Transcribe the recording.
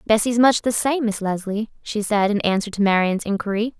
"Bessie's much the same, Miss Leslie," she said in answer to Marian's inquiry.